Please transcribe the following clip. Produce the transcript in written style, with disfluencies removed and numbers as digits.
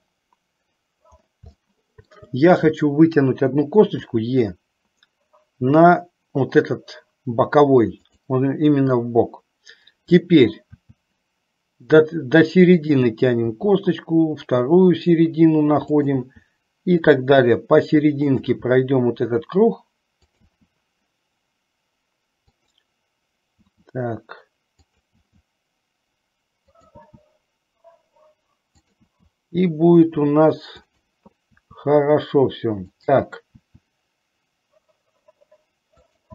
Я хочу вытянуть одну косточку Е на вот этот боковой, именно в бок. Теперь до середины тянем косточку, вторую середину находим и так далее. По серединке пройдем вот этот круг. Так. И будет у нас хорошо все. Так.